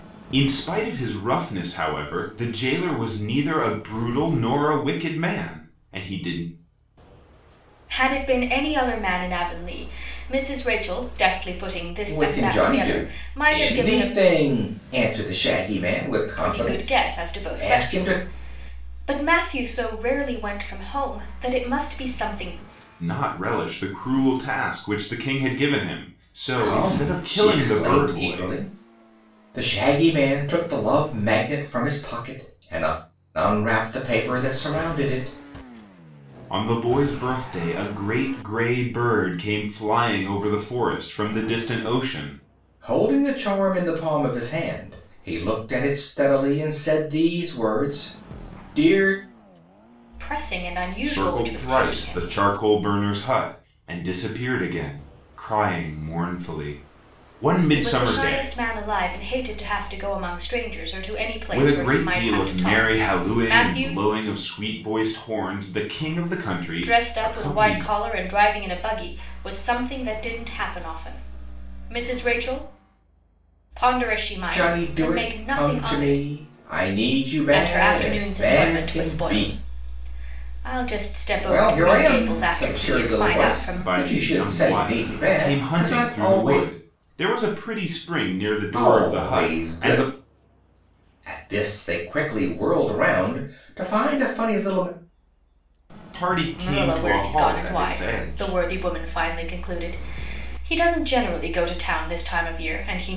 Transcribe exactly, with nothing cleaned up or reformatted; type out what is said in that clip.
In spite of his roughness, however, the jailer was neither a brutal nor a wicked man, and he didn't. Had it been any other man in Avonlea, Missus Rachel, deftly putting this and that together, might have given him anything, answered the Shaggy Man with confidence. Pretty good guess as to both Ask questions. Him to... But Matthew so rarely went from home that it must be something. Not relish the cruel task which the king had given him. So oh, instead of killing the bird boy, the Shaggy Man took the love magnet from his pocket and un unwrapped the paper that surrounded it. On the boy's birthday, a great gray bird came flying over the forest from the distant ocean. Holding the charm in the palm of his hand, he looked at it steadily and said these words, "Dear..." Pressing and unusual, circled thrice the charcoal burner's hut and disappeared again, crying mournfully. One midsummer day, he was the shyest man alive and hated to have to go among strangers or to any place where he might have to talk. With a great deal of merry hallooing Matthew, and blowing of sweet-voiced horns, the king of the country, dressed up with a white collar and driving in a buggy, was something that didn't happen often. Missus Rachel, ponder as she might, Johnny Dort, make nothing come to me. I need you back. And her afternoon's enjoyment was spoiled. I'll just step over well, to Green Gables after tea and find out from... But you shouldn't say me bad, came hunting through always... the wood. There was a pretty spring near the door of the hut, and the... At this, they quickly whirled around to find a funny little... Party came Marilla, to where a he's halt gone and why, the worthy woman finally concluded. He doesn't generally go to town this time of year, and he